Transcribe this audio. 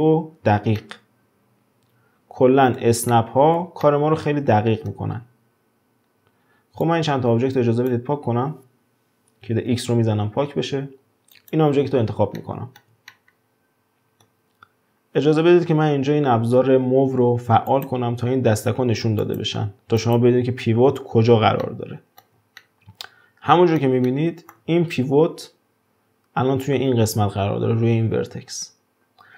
و دقیق. کلن اسنپ ها کار ما رو خیلی دقیق میکنن. خب من این چند تا آبجکت اجازه بدید پاک کنم که X رو میزنم پاک بشه. این آبجکت رو انتخاب میکنم. اجازه بدید که من اینجا این ابزار موو رو فعال کنم تا این دستک‌ها نشون داده بشن، تا شما بدونید که پیوت کجا قرار داره. همونجور که میبینید این پیوت الان توی این قسمت قرار داره، روی این ورتکس.